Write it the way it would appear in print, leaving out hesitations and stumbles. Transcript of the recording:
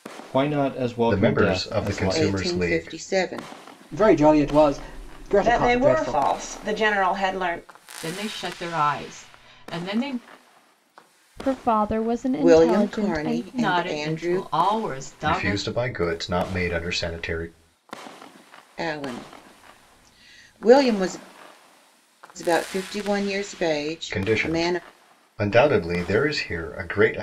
Why not as welcome the members of the Consumers League? 1857. Very jolly it was. That they were false. The general had learned. Then they shut their eyes, and then they. Her father was an William Carney and Andrew. All were refused to buy goods not made under sanitary. Allen. William was about 51 years of age. Condition. Undoubtedly, there is here a great